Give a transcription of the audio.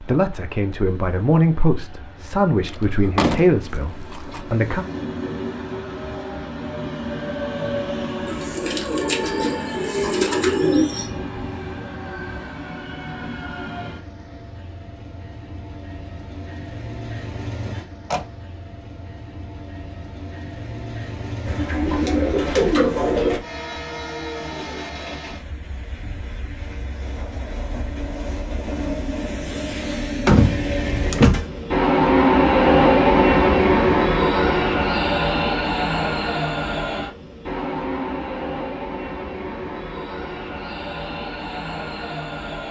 The letter came to him by the morning post, sandwiched between his tailor's bill and the cap.